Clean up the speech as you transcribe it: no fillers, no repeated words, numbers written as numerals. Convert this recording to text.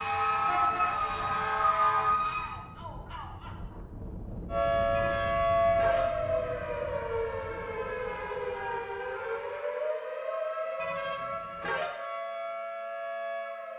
(no speech)